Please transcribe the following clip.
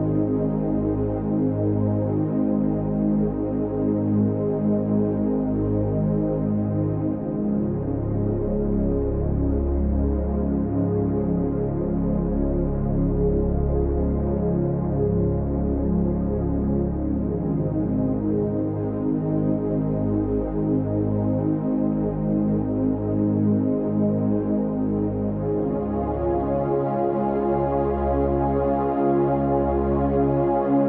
(no speech)